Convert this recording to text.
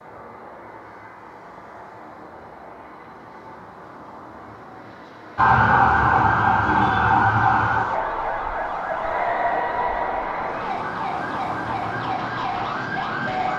(no speech)